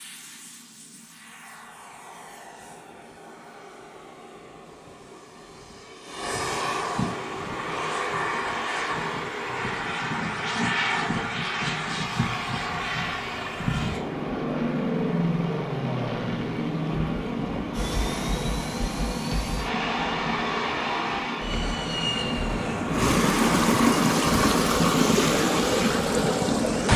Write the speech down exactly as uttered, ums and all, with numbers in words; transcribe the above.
(no speech)